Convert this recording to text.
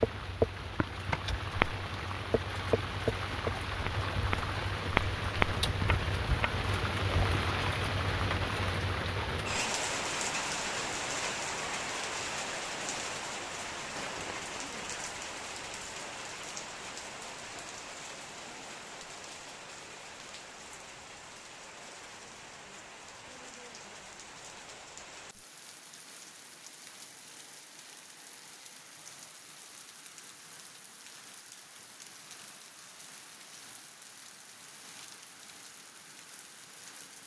(no speech)